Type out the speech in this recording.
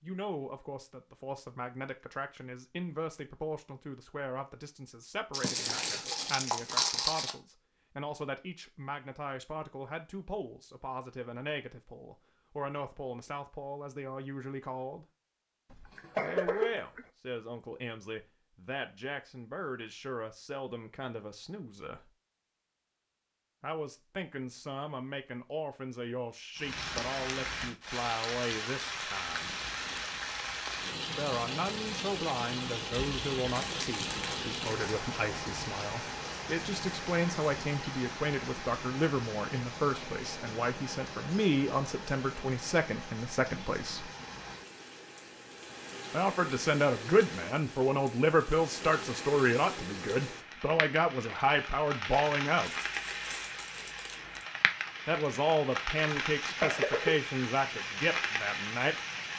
You know, of course, that the force of magnetic attraction is inversely proportional to the square of the distances separating the magnet and the attracted particles, and also that each magnetized particle had two poles, a positive and a negative pole, or a north pole and a south pole, as they are usually called. Well, says Uncle Emsley, that Jackson Bird is sure a seldom kind of a snoozer. I was thinking some of making orphans of your sheep, but I'll let you fly away this time. There are none so blind as those who will not see, he quoted with an icy smile. It just explains how I came to be acquainted with Dr. Livermore in the first place, and why he sent for me on September 22nd in the second place. I offered to send out a good man, for when old Liverpill starts a story it ought to be good, but all I got was a high-powered bawling out. That was all the pancake specifications I could get that night.